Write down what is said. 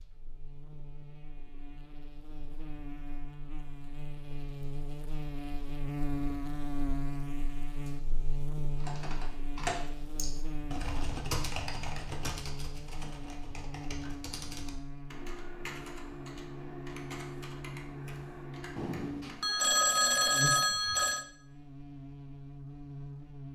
(no speech)